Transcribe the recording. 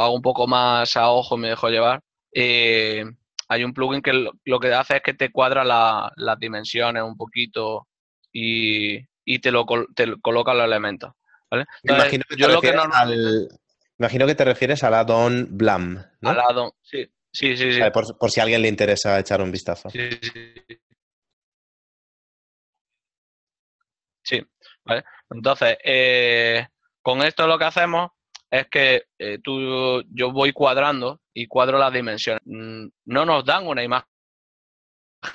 hago un poco más a ojo, me dejo llevar, hay un plugin que lo que hace es que te cuadra las dimensiones un poquito y te coloca los elementos, ¿vale? Entonces, imagino que te refieres al add-on Blam, ¿no? Al add-on, sí. Vale, por si a alguien le interesa echar un vistazo. Sí, ¿vale? Entonces, con esto lo que hacemos es que yo voy cuadrando y cuadro las dimensiones. No nos dan una imagen